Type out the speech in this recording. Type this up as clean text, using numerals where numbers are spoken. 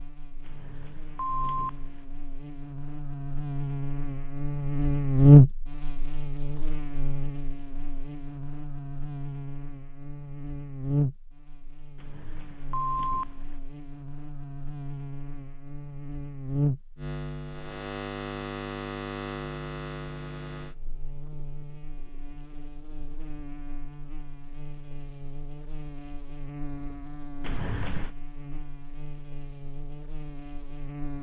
(no speech)